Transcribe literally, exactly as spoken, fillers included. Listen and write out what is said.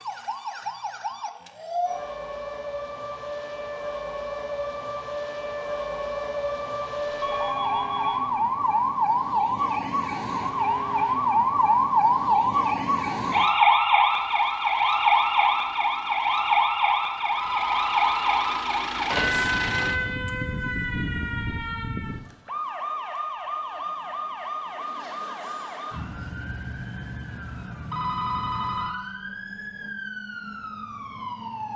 (no speech)